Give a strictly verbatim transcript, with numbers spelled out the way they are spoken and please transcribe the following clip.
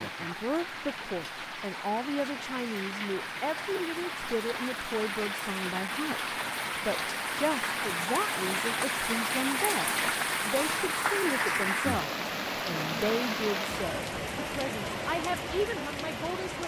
The emperor, the court, and all the other Chinese knew every little twitter in the toy bird song by heart. But just for that reason, it pleased them best. They could sing with it themselves, and they did so. The presents, I have even hung my golden